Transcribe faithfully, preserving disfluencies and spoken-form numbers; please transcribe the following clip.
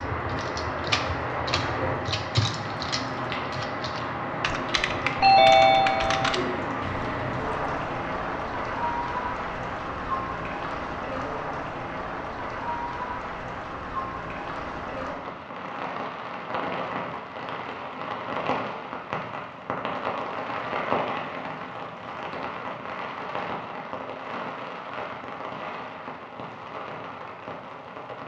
(no speech)